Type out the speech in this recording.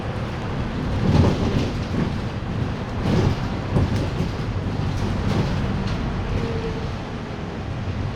(no speech)